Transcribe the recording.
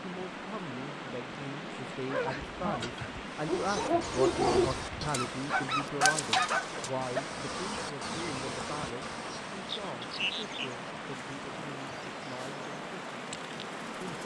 the most common vaccine to stay at its promise, and you ask what hospitality could be provided, while the priest was doing at the palace, he saw the sister could be between 6 miles and 50.